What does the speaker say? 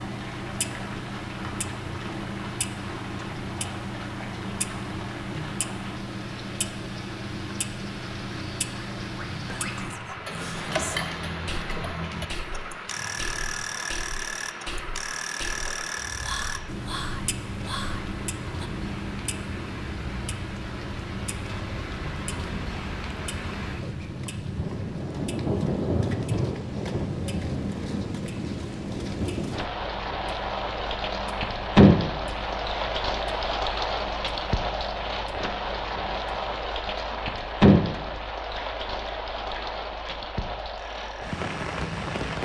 (no speech)